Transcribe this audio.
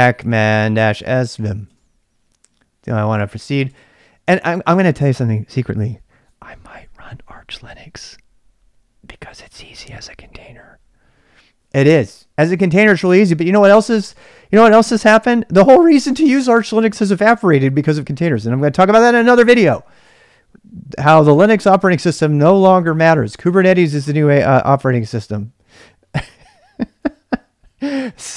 Pac-Man-SVIM. Do I want to proceed? And I'm going to tell you something secretly. I might run Arch Linux because it's easy as a container. It is. As a container, it's really easy. But you know what else is? You know what else has happened? The whole reason to use Arch Linux has evaporated because of containers. And I'm going to talk about that in another video. How the Linux operating system no longer matters. Kubernetes is the new operating system.